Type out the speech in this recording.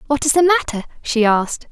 "What is the matter?" she asked.